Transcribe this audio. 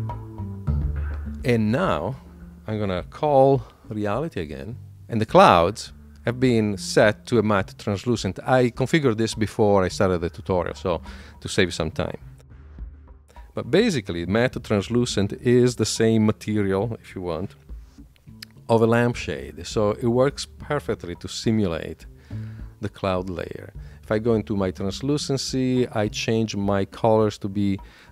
And now I'm gonna call reality again, and the clouds have been set to a matte translucent. I configured this before I started the tutorial, so to save some time. But basically, matte translucent is the same material, if you want, of a lampshade. So it works perfectly to simulate the cloud layer. If I go into my translucency, I change my colors to be